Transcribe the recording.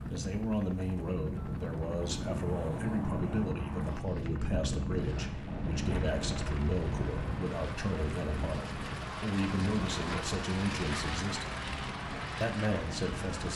As they were on the main road, there was, after all, every probability that the party would pass the bridge, which gave access to the middle court without turning in upon it, or even noticing that such an entrance existed. That man, said Festus